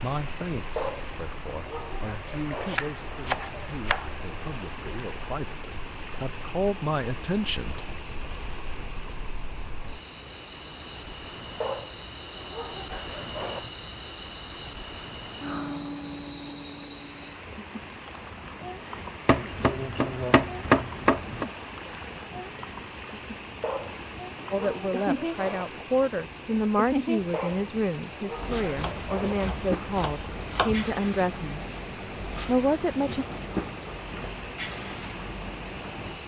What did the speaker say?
My thanks, therefore, are due to those critics who, or publicly or privately, have called my attention All that were left cried out, "Quarter!" When the Marquis was in his room, his courier, or the man so called, came to undress him. Nor was it much